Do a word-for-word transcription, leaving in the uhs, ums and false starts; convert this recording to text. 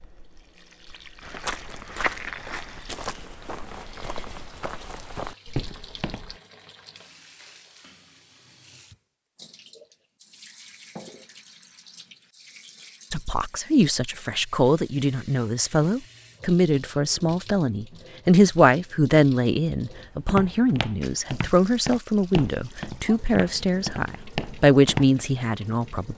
Pox, are you such a fresh coal that you do not know this fellow? Committed for a small felony, and his wife, who then lay in, upon hearing the news, had thrown herself from a window two pair of stairs high, by which means he had in all probability